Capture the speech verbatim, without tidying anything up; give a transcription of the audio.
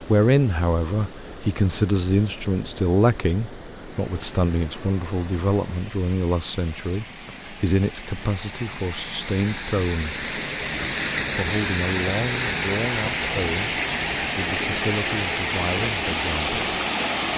wherein, however, he considers the instrument still lacking, notwithstanding its wonderful development during the last century, is in its capacity for sustained tone, for holding a long, drawn-out tone with the facility of the violin, for example.